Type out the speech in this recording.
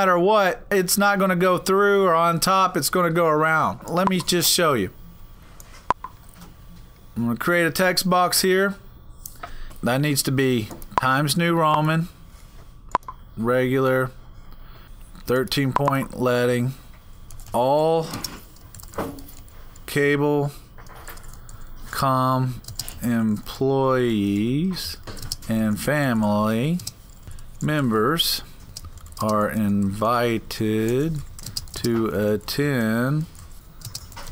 matter what, it's not going to go through or on top, it's going to go around. Let me just show you. I'm going to create a text box here. That needs to be Times New Roman, regular, 13-point leading, all cable com employees and family members are invited to attend